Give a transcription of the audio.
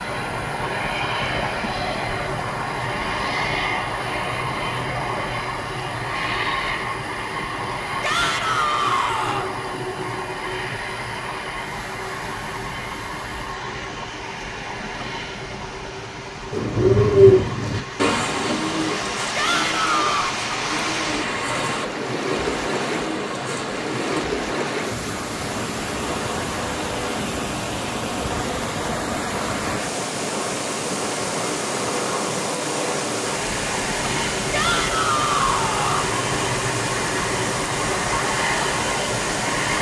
(no speech)